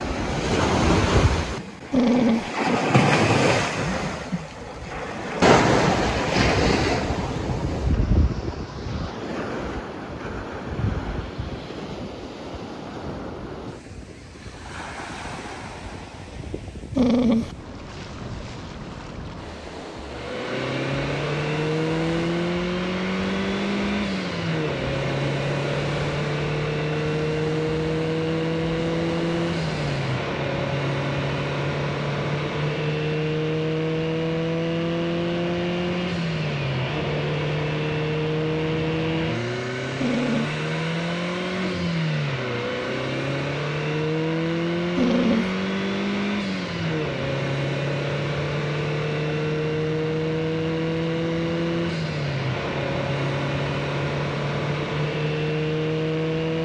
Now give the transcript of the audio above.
(no speech)